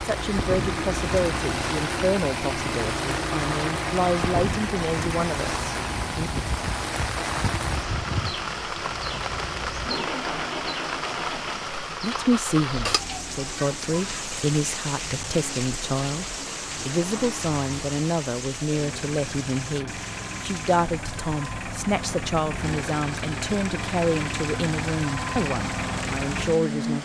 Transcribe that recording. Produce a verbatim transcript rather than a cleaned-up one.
Such inverted possibility, the infernal possibility, I mean, lies latent in every one of us. Let me see him, said Godfrey, in his heart detesting the child. A visible sign that another was nearer to Letty than he. She darted to Tom, snatched the child from his arms, and turned to carry him to the inner room. No one, I am sure it is not